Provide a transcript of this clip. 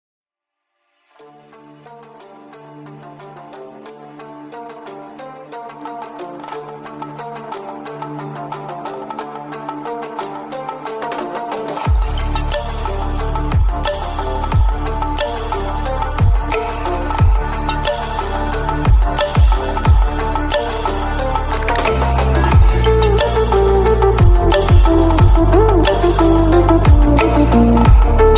(no speech)